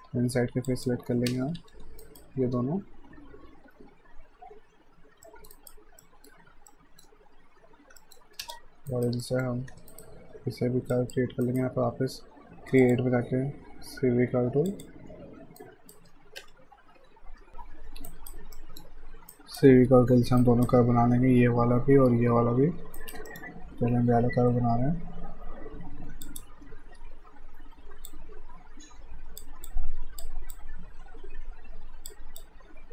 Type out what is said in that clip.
इन side के face select कर लेंगे हम ये दोनों। और इनसे हम इसे भी कर्व क्रिएट कर लेंगे। यहाँ पर वापस क्रिएट में जाके CV curve tool, CV curve tool से हम दोनों कर्व बना लेंगे, ये वाला भी और ये वाला भी। पहले हम वाला कर्व बना रहे हैं।